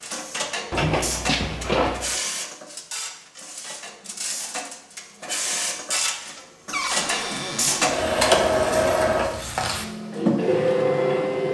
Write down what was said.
(no speech)